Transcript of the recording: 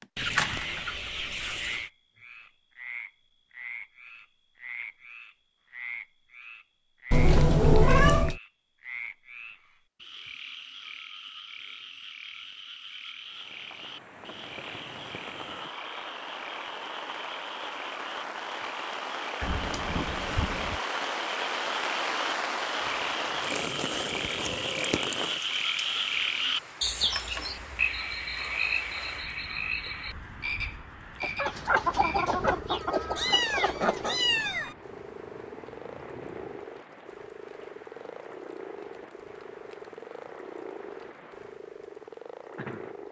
(no speech)